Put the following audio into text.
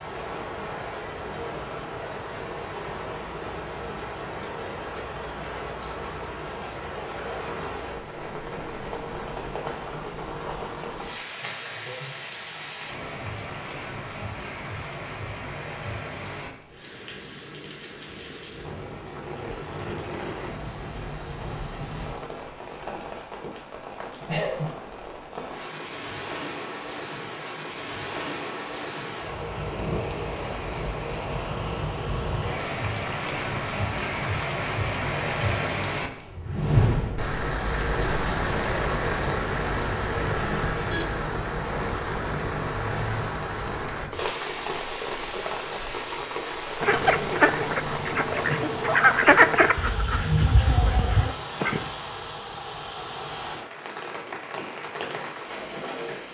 (no speech)